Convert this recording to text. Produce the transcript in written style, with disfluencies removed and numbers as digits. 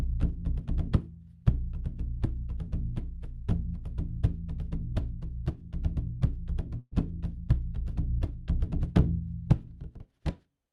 (no speech)